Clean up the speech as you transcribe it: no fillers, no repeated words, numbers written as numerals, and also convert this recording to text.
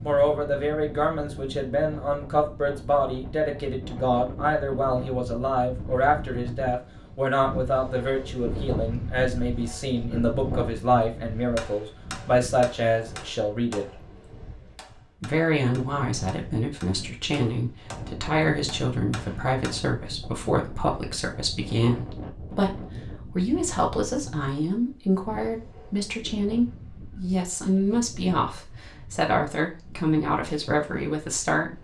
Moreover, the very garments which had been on Cuthbert's body, dedicated to God, either while he was alive or after his death, were not without the virtue of healing, as may be seen in the book of his life and miracles, by such as shall read it. Very unwise had it been of Mr. Channing to tire his children with the private service before the public service began. "But were you as helpless as I am?" inquired Mr. Channing. "Yes, I must be off," said Arthur, coming out of his reverie with a start.